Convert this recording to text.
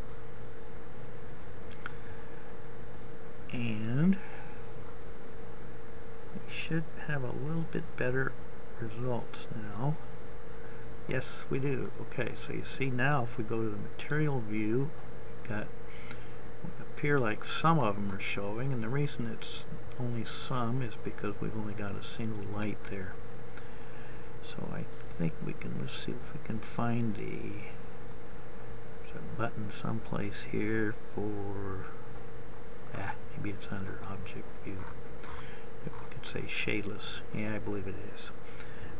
And we should have a little bit better results now. Yes, we do. Okay, so you see now if we go to the material view, got appear like some of them are showing, and the reason it's only some is because we've only got a single light there. So I think we can, let's see if we can find there's a button someplace here for, maybe it's under object view. If we could say shadeless. Yeah, I believe it is.